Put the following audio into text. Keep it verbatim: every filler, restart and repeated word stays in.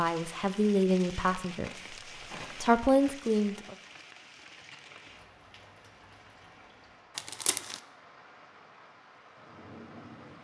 sky was heavily laden with passengers. Tarpaulins gleamed.